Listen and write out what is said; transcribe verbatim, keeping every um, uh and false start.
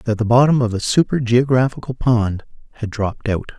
that the bottom of a super geographical pond had dropped out.